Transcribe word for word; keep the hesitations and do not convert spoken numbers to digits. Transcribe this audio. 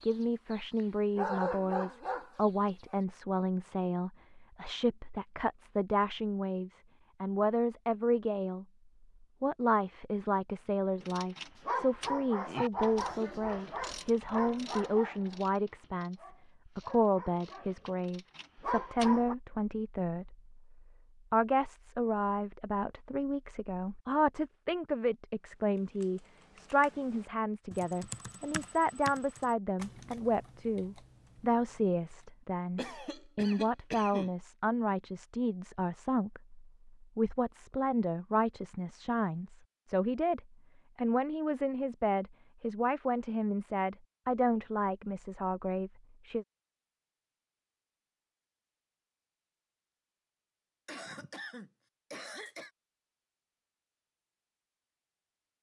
Give me freshening breeze, my boys, a white and swelling sail, a ship that cuts the dashing waves and weathers every gale. What life is like a sailor's life, so free, so bold, so brave, his home the ocean's wide expanse, a coral bed his grave. September twenty-third. Our guests arrived about three weeks ago. Ah, to think of it, exclaimed he, striking his hands together, and he sat down beside them and wept too. Thou seest, then, in what foulness unrighteous deeds are sunk, with what splendor righteousness shines. So he did, and when he was in his bed, his wife went to him and said, I don't like Missus Hargrave. She's